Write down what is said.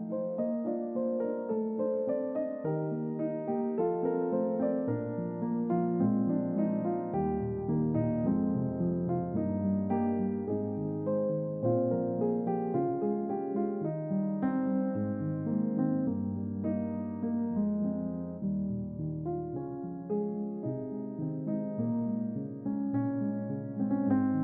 (no speech)